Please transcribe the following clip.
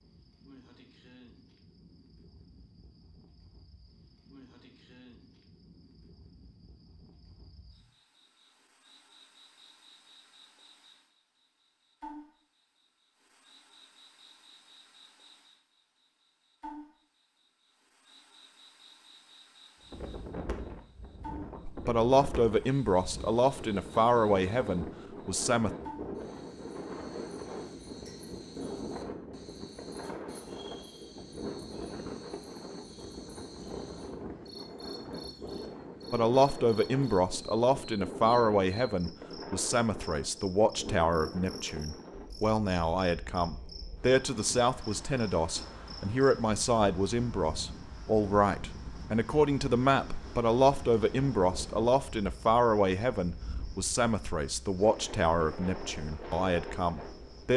Müll hat die Grillen. Müll hat die Grillen. But aloft over Imbrost, aloft in a faraway heaven, was Samoth. But aloft over Imbrost, aloft in a faraway heaven, was Samothrace, the watchtower of Neptune. Well now, I had come. There to the south was Tenedos, and here at my side was Imbros. All right. And according to the map, but aloft over Imbrost, aloft in a faraway heaven, was Samothrace, the watchtower of Neptune. I had come.